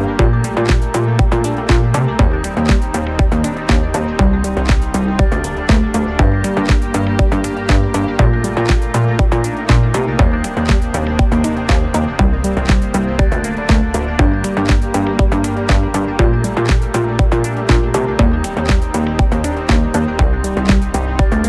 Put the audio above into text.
(no speech)